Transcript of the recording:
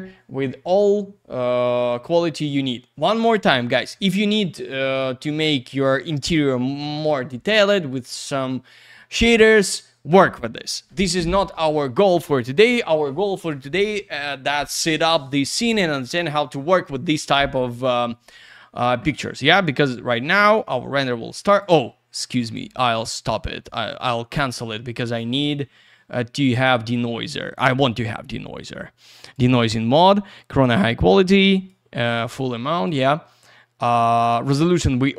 with all quality you need. One more time, guys, if you need to make your interior more detailed with some shaders, work with this. This is not our goal for today. Our goal for today, that's set up the scene and understand how to work with this type of pictures. Yeah, because right now our render will start. Oh, excuse me, I'll stop it. I'll cancel it because I need to have denoiser. I want to have denoiser. Denoising mode, Corona high quality, full amount, yeah. Resolution we